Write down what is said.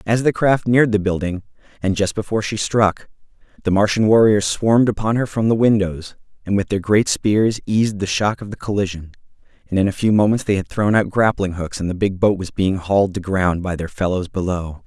As the craft neared the building, and just before she struck, the Martian warriors swarmed upon her from the windows, and with their great spears eased the shock of the collision, and in a few moments they had thrown out grappling hooks and the big boat was being hauled to ground by their fellows below.